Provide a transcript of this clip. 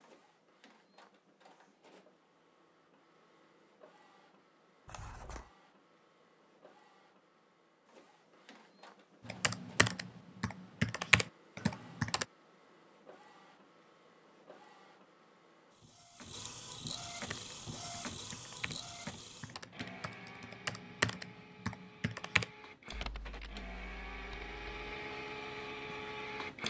(no speech)